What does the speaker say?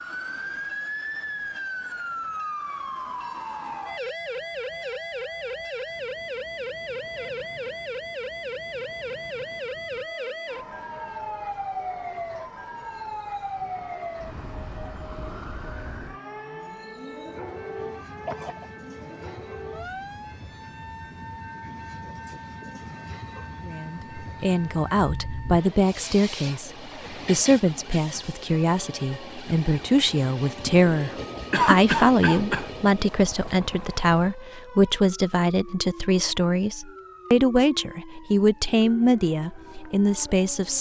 and go out by the back staircase. The servants passed with curiosity, and Bertuccio with terror. "I follow you." Monte Cristo entered the tower, which was divided into 3 stories. He made a wager he would tame Medea in the space of